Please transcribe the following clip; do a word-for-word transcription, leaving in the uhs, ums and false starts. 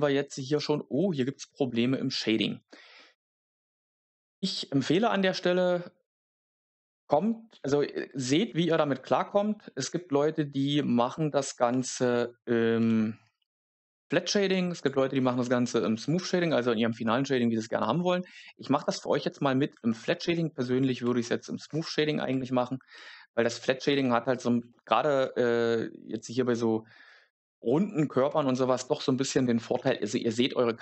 wir jetzt hier schon, oh, hier gibt es Probleme im Shading. Ich empfehle an der Stelle, kommt, also seht, wie ihr damit klarkommt. Es gibt Leute, die machen das Ganze im Flat Shading, es gibt Leute, die machen das Ganze im Smooth Shading, also in ihrem finalen Shading, wie sie es gerne haben wollen. Ich mache das für euch jetzt mal mit im Flat Shading. Persönlich würde ich es jetzt im Smooth Shading eigentlich machen, weil das Flat Shading hat halt so, gerade äh, jetzt hier bei so runden Körpern und sowas, doch so ein bisschen den Vorteil, also ihr seht eure